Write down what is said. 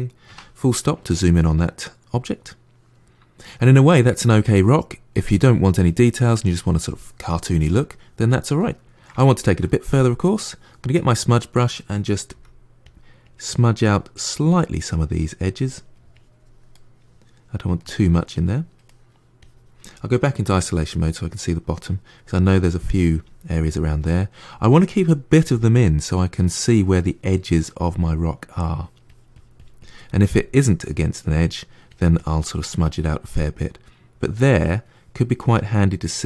full stop to zoom in on that object. And in a way, that's an okay rock. If you don't want any details and you just want a sort of cartoony look, then that's alright. I want to take it a bit further, of course. I'm going to get my smudge brush and just smudge out slightly some of these edges. I don't want too much in there. I'll go back into isolation mode so I can see the bottom, because I know there's a few areas around there. I want to keep a bit of them in so I can see where the edges of my rock are. And if it isn't against an edge, then I'll sort of smudge it out a fair bit. But there could be quite handy to see.